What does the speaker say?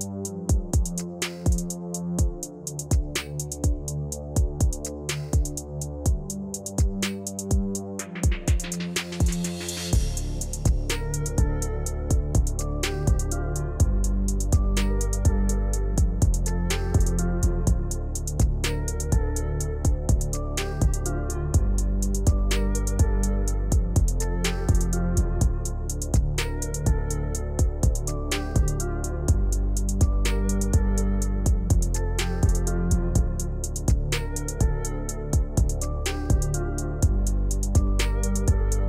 (no speech)